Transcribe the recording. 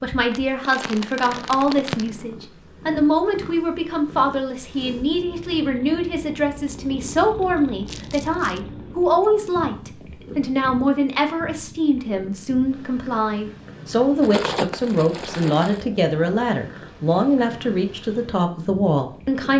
But my dear husband forgot all this usage, and the moment we were become fatherless he immediately renewed his addresses to me so warmly that I, who always liked, and now more than ever esteemed him, soon complied. So the witch took some ropes and knotted together a ladder long enough to reach to the top of the wall.